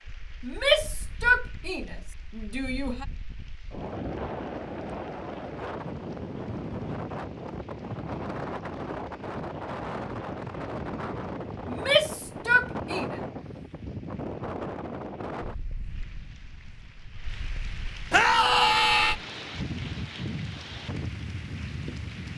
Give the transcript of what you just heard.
Mr. Penis, do you have... Mr. Penis.